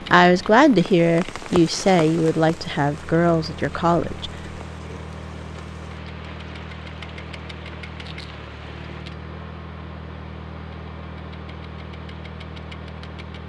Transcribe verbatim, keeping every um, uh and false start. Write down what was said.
I was glad to hear you say you would like to have girls at your college.